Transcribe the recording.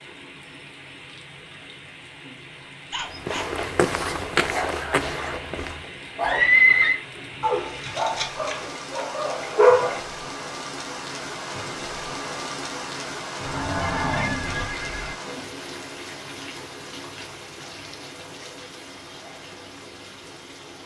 (no speech)